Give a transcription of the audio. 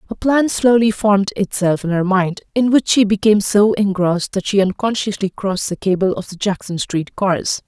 A plan slowly formed itself in her mind, in which she became so engrossed that she unconsciously crossed the cable of the Jackson Street cars.